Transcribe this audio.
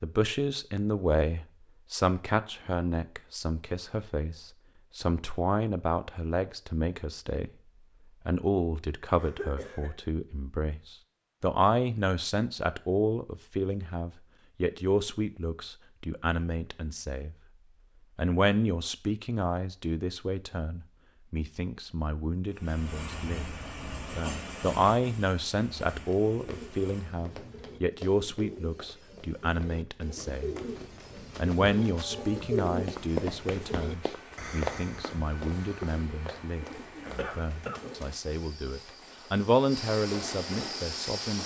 The bushes in the way, some catch her neck, some kiss her face, some twine about her legs to make her stay, and all did covet her for to embrace. Though I no sense at all of feeling have, yet your sweet looks do animate and save, and when your speaking eyes do this way turn, methinks my wounded members live. Though I no sense at all of feeling have, yet your sweet looks do animate and save, and when your speaking eyes do this way turn, methinks my wounded members live. Burn, as I say, will do it, and voluntarily submit their sovereign